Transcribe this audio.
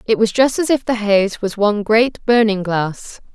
It was just as if the haze was one great burning glass.